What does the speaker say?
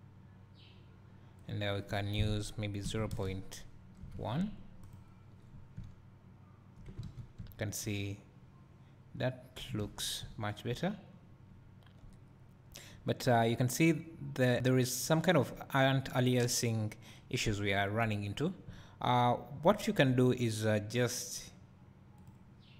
and now we can use maybe 0.1. You can see that looks much better. But you can see there is some kind of anti-aliasing issues we are running into. What you can do is just